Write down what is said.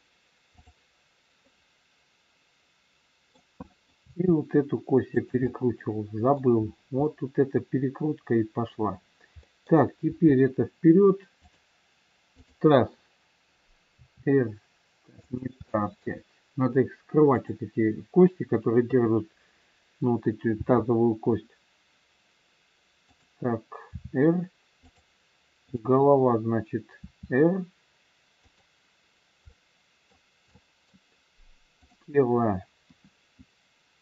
И вот эту кость я перекручивал, забыл. Вот тут эта перекрутка и пошла. Так, теперь это вперед. Трасс. Не трасс 5. Надо их скрывать, вот эти кости, которые держат, ну, вот эти тазовую кость. Так, R. Голова, значит, R. Тело